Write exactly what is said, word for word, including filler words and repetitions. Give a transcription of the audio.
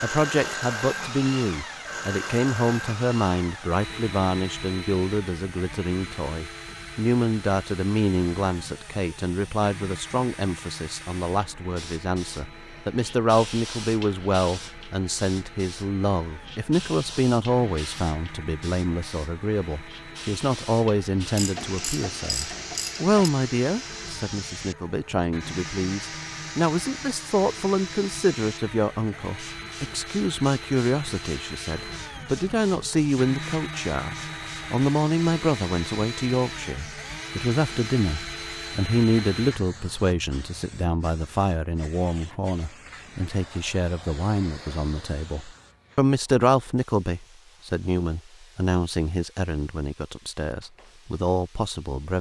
A project had but to be new, and it came home to her mind, brightly varnished and gilded as a glittering toy. Newman darted a meaning glance at Kate and replied with a strong emphasis on the last word of his answer, that Mister Ralph Nickleby was well, and sent his love. If Nicholas be not always found to be blameless or agreeable, he is not always intended to appear so. "Well, my dear," said Missus Nickleby, trying to be pleased, "now isn't this thoughtful and considerate of your uncle?" "Excuse my curiosity," she said, "but did I not see you in the coach-yard on the morning my brother went away to Yorkshire?" It was after dinner, and he needed little persuasion to sit down by the fire in a warm corner and take his share of the wine that was on the table. "From Mister Ralph Nickleby," said Newman, announcing his errand when he got upstairs, with all possible brevity.